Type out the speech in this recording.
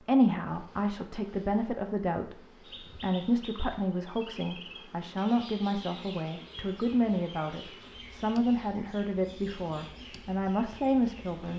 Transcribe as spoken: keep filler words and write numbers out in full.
Anyhow, I shall take the benefit of the doubt, and if Mr. Putney was hoaxing I shall not give myself away to a good many about it. Some of them hadn't heard of it before, and I must say, Miss Kilburn,